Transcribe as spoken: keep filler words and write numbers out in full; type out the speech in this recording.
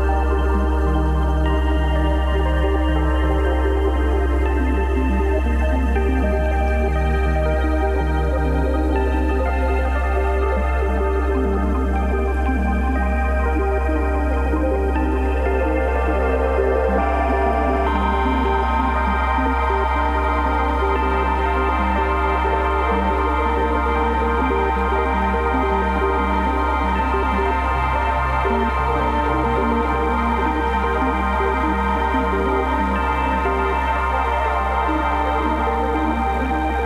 (no speech)